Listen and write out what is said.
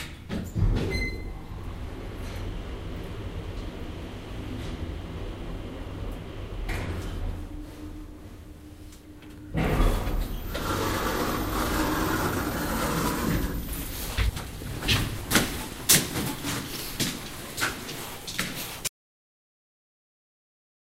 (no speech)